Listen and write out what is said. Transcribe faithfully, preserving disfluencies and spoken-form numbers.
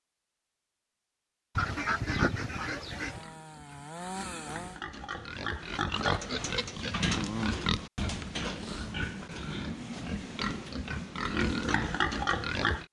(no speech)